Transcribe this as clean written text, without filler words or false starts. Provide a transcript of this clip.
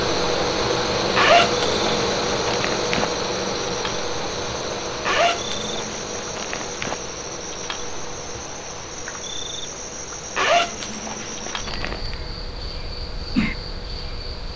(no speech)